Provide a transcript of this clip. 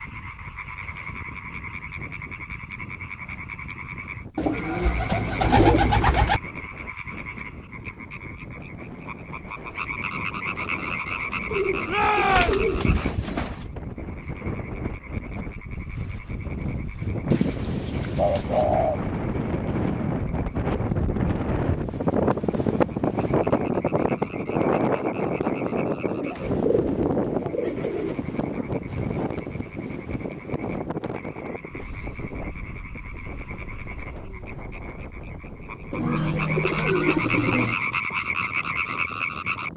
(no speech)